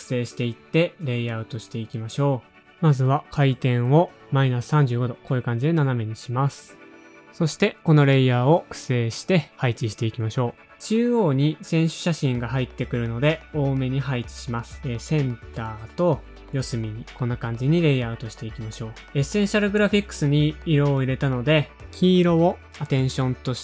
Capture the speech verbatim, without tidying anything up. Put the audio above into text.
成していってレイアウトしていきましょう。まずは回転をマイナスさんじゅうごど、こういう感じで斜めにします。そしてこのレイヤーを複製して配置していきましょう。中央に選手写真が入ってくるので多めに配置します。えー、センターと四隅にこんな感じにレイアウトしていきましょう。エッセンシャルグラフィックスに色を入れたので黄色をアテンションとして